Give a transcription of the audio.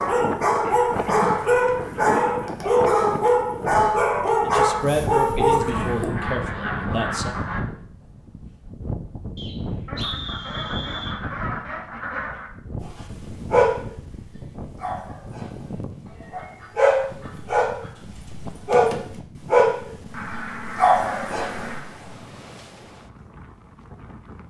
Just spread or it needs to be folded carefully on that side.